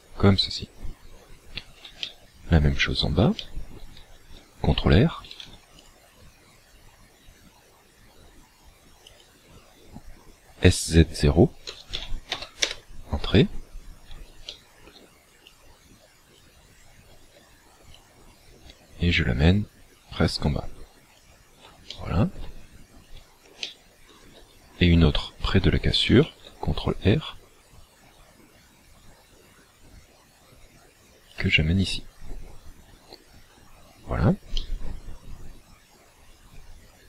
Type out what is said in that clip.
comme ceci. La même chose en bas, CTRL R, SZ0, entrée, et je l'amène presque en bas. Voilà. Et une autre près de la cassure, CTRL R, que j'amène ici. Voilà.